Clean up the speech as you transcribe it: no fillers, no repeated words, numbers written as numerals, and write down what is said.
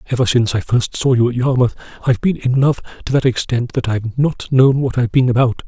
Ever since I first saw you at Yarmouth, I've been in love to that extent that I've not known what I've been about.